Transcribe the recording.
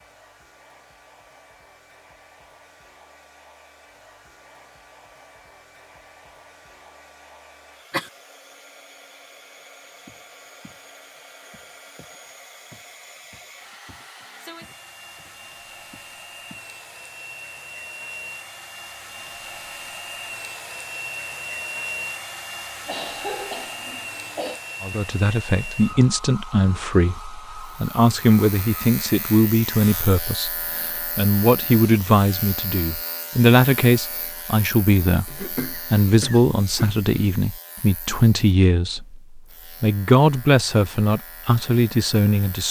I'll go to that effect the instant I am free, and ask him whether he thinks it will be to any purpose, and what he would advise me to do. In the latter case, I shall be there, and visible on Saturday evening. Me 20 years. May God bless her for not utterly disowning and